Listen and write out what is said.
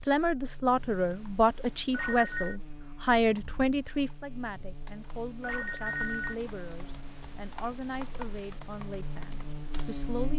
Slemmer the Slaughterer bought a cheap vessel, hired 23 phlegmatic and cold-blooded Japanese laborers, and organized a raid on Laysan to slowly